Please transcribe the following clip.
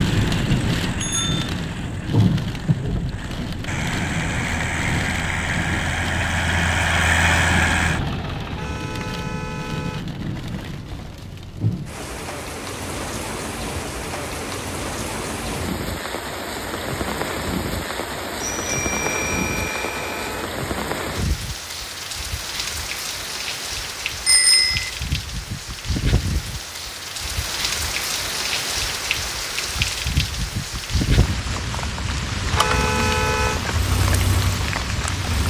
(no speech)